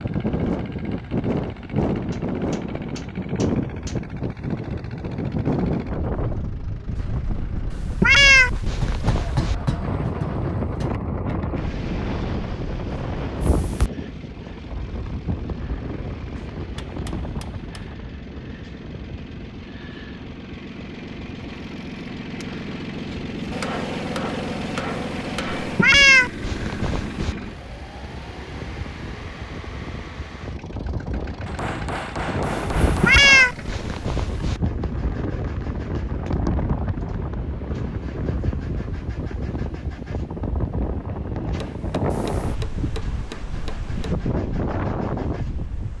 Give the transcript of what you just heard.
(no speech)